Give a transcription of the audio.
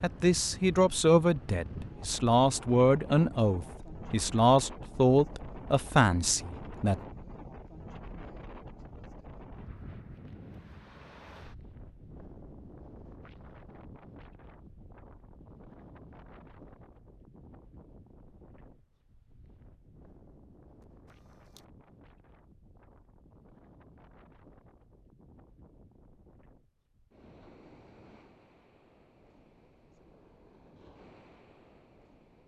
At this he drops over dead, his last word an oath, his last thought a fancy that